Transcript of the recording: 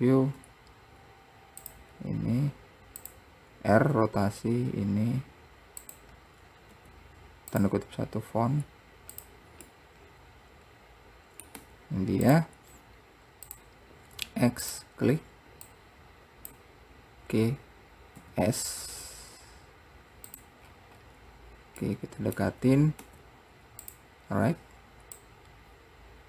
view, ini R rotasi, ini tanda kutip 1 font, ini dia, X klik, oke, S, oke, kita dekatin, alright,